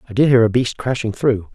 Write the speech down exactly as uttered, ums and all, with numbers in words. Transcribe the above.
I did hear a beast crashing through.